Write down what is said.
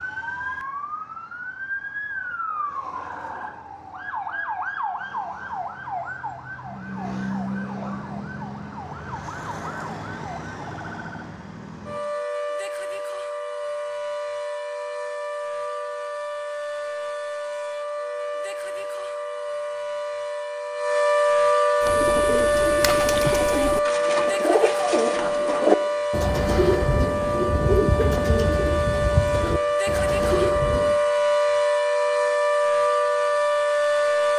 (no speech)